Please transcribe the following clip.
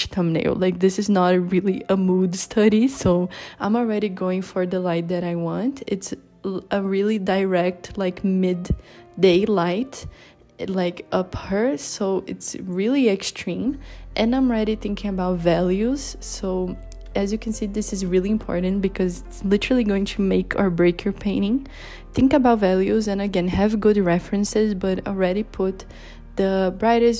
thumbnail. Like, this is not really a mood study, so I'm already going for the light that I want. It's a really direct, like, midday light, like up her, so it's really extreme. And I'm already thinking about values, so as you can see, this is really important because it's literally going to make or break your painting. Think about values, and again, have good references, but already put the brightest